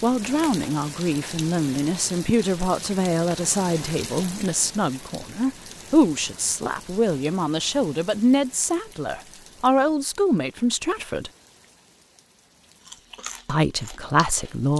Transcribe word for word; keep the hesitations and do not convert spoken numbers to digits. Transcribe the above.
While drowning our grief and loneliness in pewter pots of ale at a side table in a snug corner, who should slap William on the shoulder but Ned Sadler, our old schoolmate from Stratford? Height of classic lore.